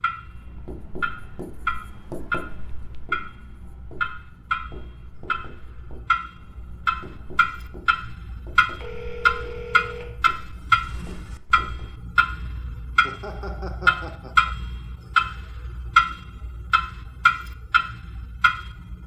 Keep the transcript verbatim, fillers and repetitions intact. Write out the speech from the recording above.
(no speech)